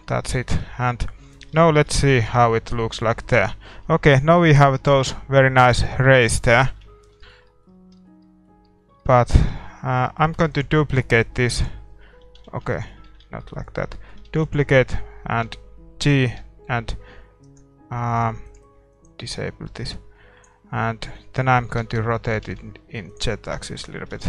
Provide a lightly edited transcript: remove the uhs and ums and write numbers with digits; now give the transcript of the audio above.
That's it. And now let's see how it looks like there. Okay, now we have those very nice rays there. But I'm going to duplicate this. Okay, not like that. Duplicate and G and disable this. And then I'm going to rotate it in Z-axis a little bit.